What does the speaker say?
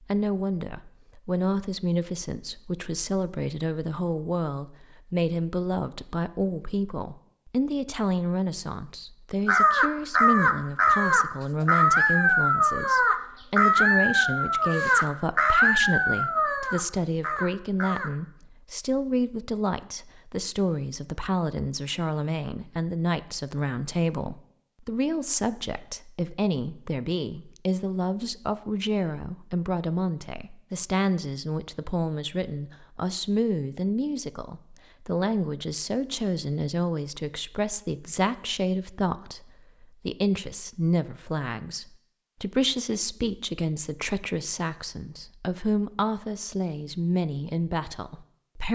And no wonder, when Arthur's munificence, which was celebrated over the whole world, made him beloved by all people. In the Italian Renaissance, there is a curious mingling of classical and romantic influences, and the generation which gave itself up passionately to the study of Greek and Latin still read with delight the stories of the paladins of Charlemagne and the knights of the Round Table. The real subject, if any there be, is the loves of Ruggiero and Bradamante. The stanzas in which the poem is written are smooth and musical. The language is so chosen as always to express the exact shade of thought. The interest never flags. Dubricius's speech against the treacherous Saxons, of whom Arthur slays many in battle,